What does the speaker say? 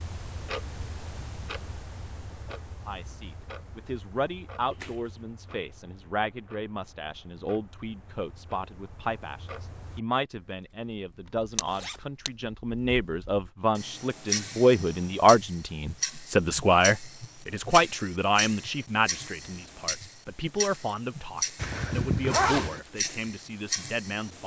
high seat. With his ruddy outdoorsman's face and his ragged gray mustache and his old tweed coat spotted with pipe ashes, he might have been any of the dozen-odd country gentleman neighbors of von Schlichten's boyhood in the Argentine, said the squire. It is quite true that I am the chief magistrate in these parts, but people are fond of talking, and it would be a bore if they came to see this dead man's